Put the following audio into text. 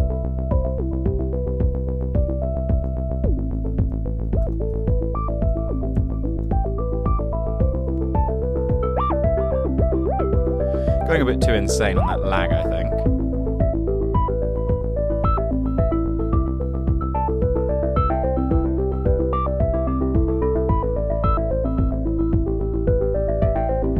Going a bit too insane on that lag, I think.